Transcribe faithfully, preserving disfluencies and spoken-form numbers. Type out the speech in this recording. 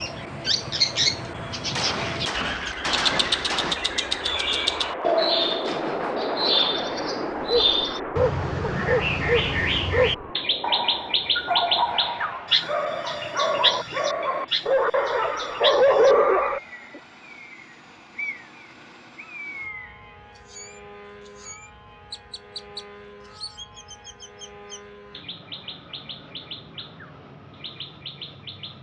(no speech)